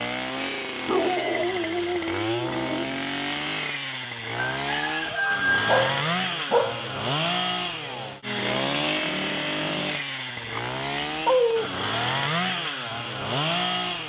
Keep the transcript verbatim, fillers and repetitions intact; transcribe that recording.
(no speech)